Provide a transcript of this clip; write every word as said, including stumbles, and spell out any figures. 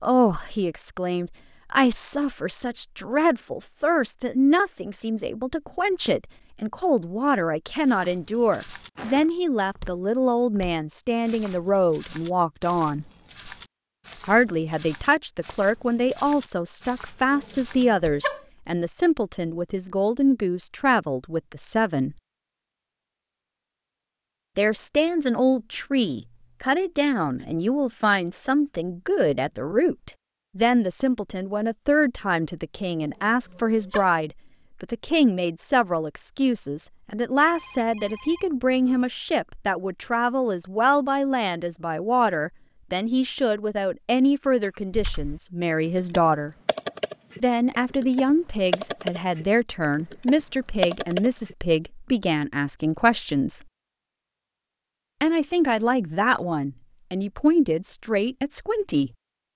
"Oh," he exclaimed, "I suffer such dreadful thirst that nothing seems able to quench it, and cold water I cannot endure." Then he left the little old man standing in the road and walked on. Hardly had they touched the clerk when they also stuck fast as the others, and the simpleton with his golden goose travelled with the seven. "There stands an old tree. Cut it down, and you will find something good at the root." Then the simpleton went a third time to the king and asked for his bride, but the king made several excuses, and at last said that if he could bring him a ship that would travel as well by land as by water, then he should, without any further conditions, marry his daughter. Then, after the young pigs had had their turn, Mister Pig and Missus Pig began asking questions. "And I think I'd like that one," and he pointed straight at Squinty.